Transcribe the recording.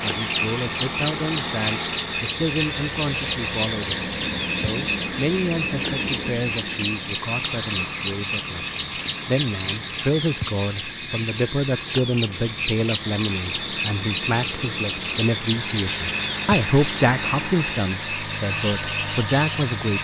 As each roller slipped out on the sand, the children unconsciously followed it. So, many unsuspected pairs of shoes were caught by the next wave of mist. Then Nan filled his gourd from the dipper that stood in the big pail of lemonade, and he smacked his lips in appreciation. "I hope Jack Hopkins comes," said Bert, for Jack was a great